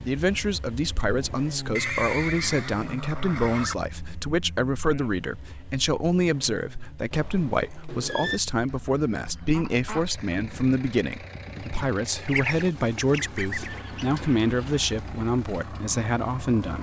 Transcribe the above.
The adventures of these pirates on this coast are already set down in Captain Bowen's life, to which I refer the reader, and shall only observe that Captain White was all this time before the mast, being a forced man from the beginning. The pirates, who were headed by George Booth, now commander of the ship, went on board, as they had often done,